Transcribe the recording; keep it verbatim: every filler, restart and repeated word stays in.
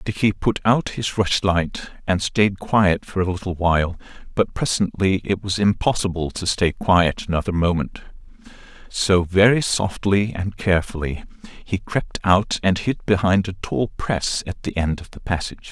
Dicky put out his rushlight and stayed quiet for a little while, but presently it was impossible to stay quiet another moment. So very softly and carefully he crept out and hid behind a tall press at the end of the passage.